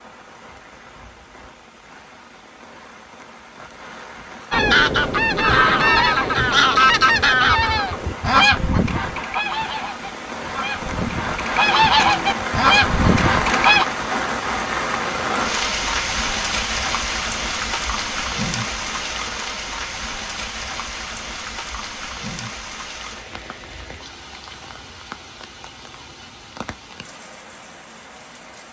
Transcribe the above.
(no speech)